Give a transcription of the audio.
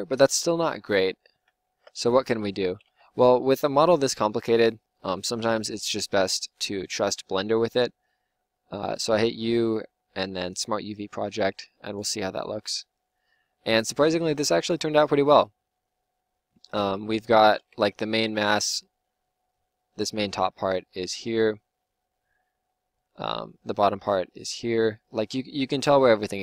but that's still not great. So what can we do? Well, with a model this complicated, sometimes it's just best to trust Blender with it. So I hit U and then Smart UV Project, and we'll see how that looks. And surprisingly, this actually turned out pretty well. We've got like the main mass. This main top part is here. The bottom part is here. Like you can tell where everything